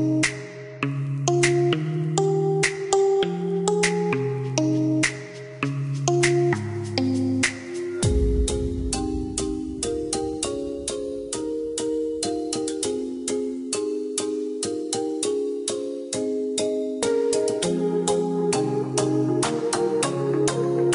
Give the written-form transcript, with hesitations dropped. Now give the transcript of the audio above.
(no speech)